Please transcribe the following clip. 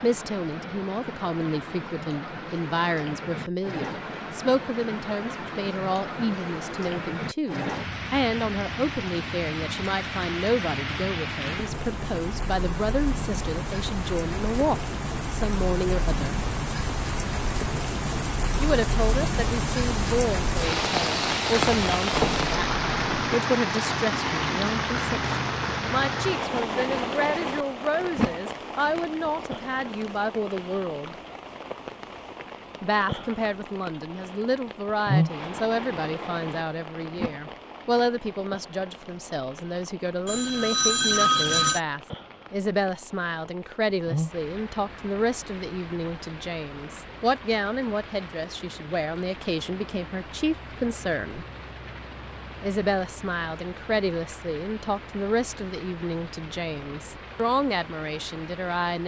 Miss Tony, to whom all the commonly frequented environs were familiar, spoke of them in terms which made her all eagerness to know them too, and on her openly fearing that she might find nobody to go with her, it was proposed by the brother and sister that they should join in a walk, some morning or other. "You would have told us that we seemed born for each other, or some nonsense of that kind, which would have distressed me beyond conception. My cheeks would have been as red as your roses. I would not have had you by for the world." Bath, compared with London, has little variety, and so everybody finds out every year. Well, other people must judge for themselves, and those who go to London may think nothing of Bath. Isabella smiled incredulously and talked the rest of the evening to James. What gown and what headdress she should wear on the occasion became her chief concern. Isabella smiled incredulously and talked the rest of the evening to James. Strong admiration did her eye